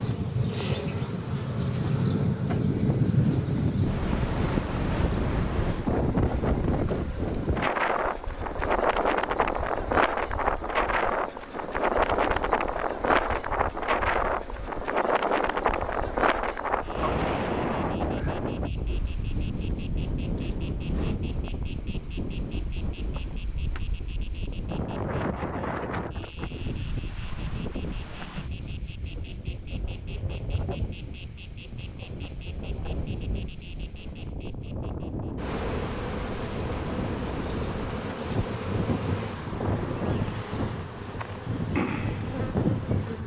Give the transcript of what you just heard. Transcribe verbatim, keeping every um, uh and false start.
(no speech)